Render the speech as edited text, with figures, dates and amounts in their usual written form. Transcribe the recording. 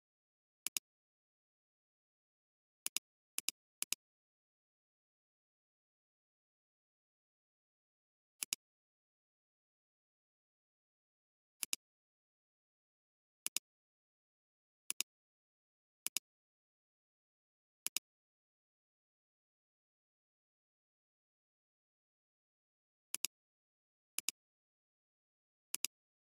(no speech)